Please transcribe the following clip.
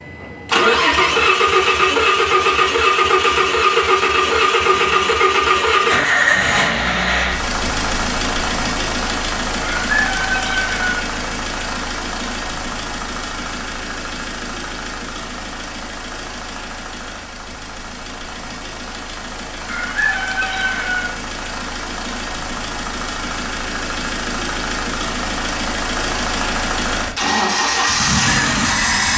(no speech)